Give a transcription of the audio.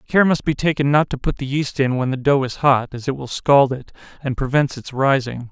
Care must be taken not to put the yeast in when the dough is hot, as it will scald it and prevents its rising.